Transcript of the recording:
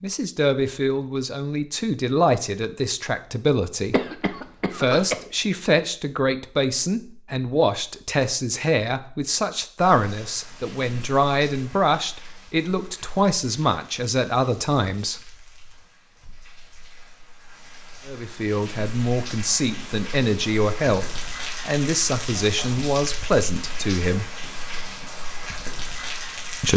Mrs. Durbeyfield was only too delighted at this tractability. First she fetched a great basin, and washed Tess's hair with such thoroughness that when dried and brushed it looked twice as much as at other times. Durbeyfield had more conceit than energy or health, and this supposition was pleasant to him.